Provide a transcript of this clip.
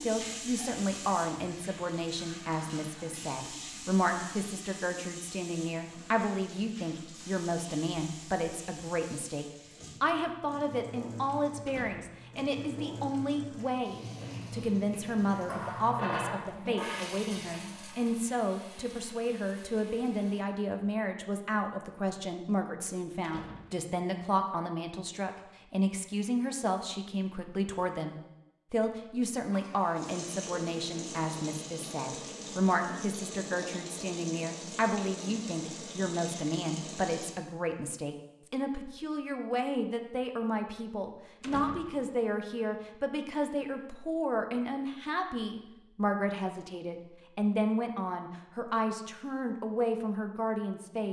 Still, you certainly are in insubordination, as Mistress said, remarked his sister Gertrude, standing near. I believe you think you're most a man, but it's a great mistake. I have thought of it in all its bearings, and it is the only way to convince her mother of the awfulness of the fate awaiting her, and so to persuade her to abandon the idea of marriage was out of the question, Margaret soon found. Just then the clock on the mantel struck, and excusing herself, she came quickly toward them. Phil, you certainly are in insubordination, as Mistress said, remarked his sister Gertrude, standing near. I believe you think you're most a man, but it's a great mistake. In a peculiar way that they are my people, not because they are here, but because they are poor and unhappy. Margaret hesitated, and then went on, her eyes turned away from her guardian's face.